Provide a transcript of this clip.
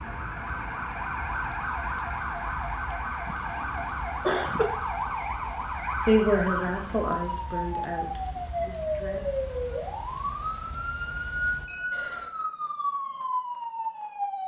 See where her wrathful eyes burned out with dread.